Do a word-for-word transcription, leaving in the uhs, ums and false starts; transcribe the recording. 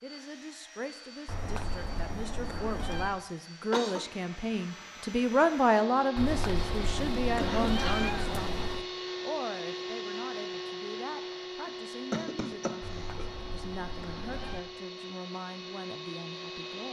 It is a disgrace to this district that Mister Forbes allows his girlish campaign to be run by a lot of misses who should be at home turning stockings. Or, if they were not able to do that, practicing their music lessons. There's nothing in her character to remind one of the unhappy girl.